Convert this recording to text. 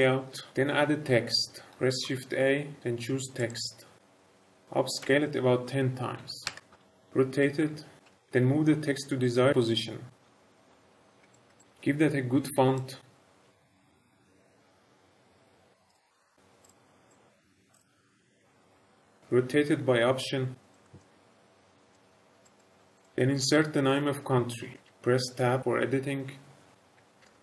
layout, then add a text. Press Shift A, then choose text. Upscale it about 10 times. Rotate it, then move the text to desired position. Give that a good font. Rotate it by option. Then insert the name of country. Press Tab for editing.